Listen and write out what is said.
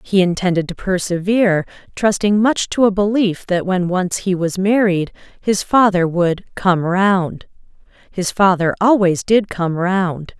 He intended to persevere, trusting much to a belief that when once he was married, his father would come round. His father always did come round.